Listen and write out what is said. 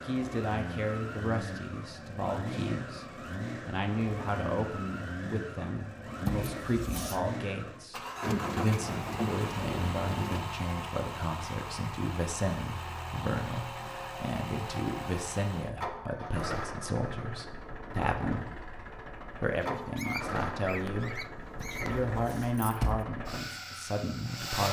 keys did I carry the rusties of all keys, and I knew how to open with them the most creepy tall gates. Vincent, the main environment changed by the concerts into Vincennes, Inferno, and into Vincennia by the peasants and soldiers. Tavern. For everything must I tell you. Your heart may not harden from sudden depart.